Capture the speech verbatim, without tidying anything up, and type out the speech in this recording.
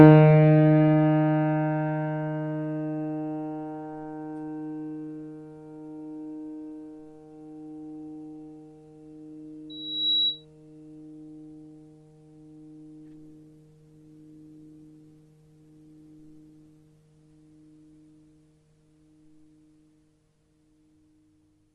(no speech)